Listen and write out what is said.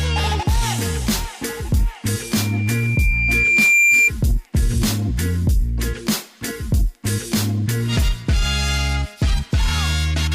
(no speech)